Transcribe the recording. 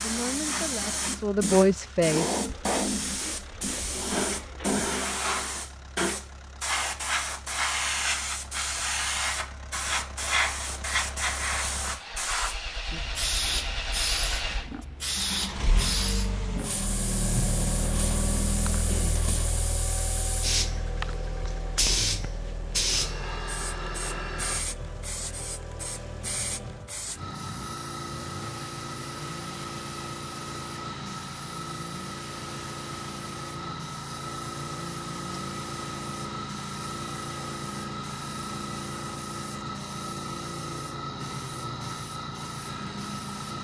The moment the lassie saw the boy's face,